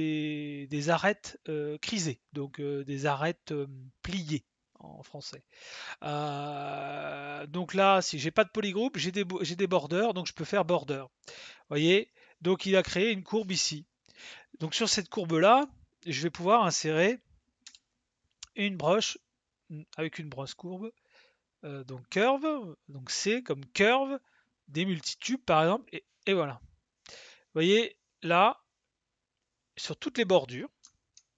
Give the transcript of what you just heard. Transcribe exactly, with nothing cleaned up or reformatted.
des, des arêtes euh, crisées, donc euh, des arêtes euh, pliées en français. Euh, donc là, si j'ai pas de polygroupe, j'ai des, j'ai des borders, donc je peux faire border. Vous voyez, donc il a créé une courbe ici. Donc sur cette courbe-là, je vais pouvoir insérer une broche avec une brosse courbe, euh, donc curve, donc C comme curve, des multitubes par exemple, et, et voilà. Vous voyez, là, sur toutes les bordures,